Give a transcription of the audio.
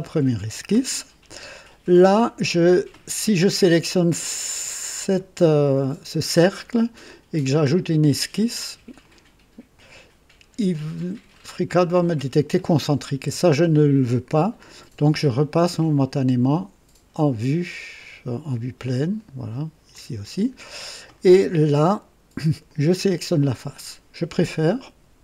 Première esquisse. Là, si je sélectionne ce cercle et que j'ajoute une esquisse, FreeCAD va me détecter concentrique. Et ça, je ne le veux pas. Donc, je repasse momentanément en vue pleine. Voilà, ici aussi. Et là, je sélectionne la face. Je préfère